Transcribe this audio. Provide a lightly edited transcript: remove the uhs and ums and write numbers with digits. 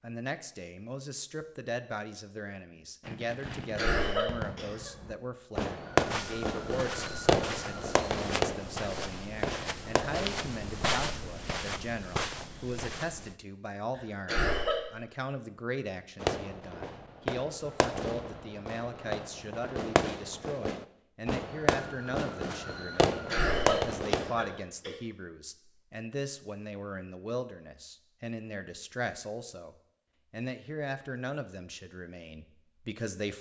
And the next day Moses stripped the dead bodies of their enemies, and gathered together the murmur of those that were fled, and gave rewards to such as had lost themselves in the action, and highly commended Joshua, their general, who was attested to by all the army, on account of the great actions he had done. He also foretold that the Amalekites should utterly be destroyed, and that hereafter none of them should remain, because they fought against the Hebrews, and this when they were in the wilderness, and in their distress also, and that hereafter none of them should remain, because they